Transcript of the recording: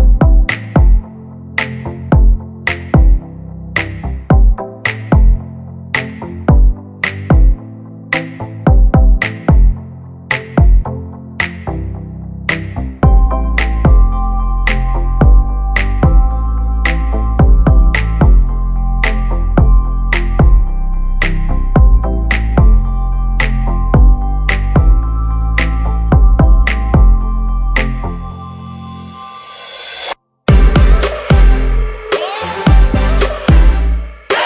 (no speech)